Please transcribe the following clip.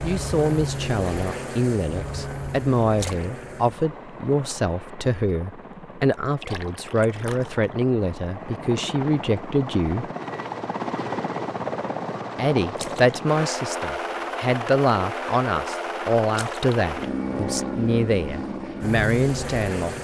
You saw Miss Challoner in Lenox, admired her, offered yourself to her, and afterwards wrote her a threatening letter because she rejected you? Addie, that's my sister, had the laugh on us all after that. It's near there. Marion Stanlock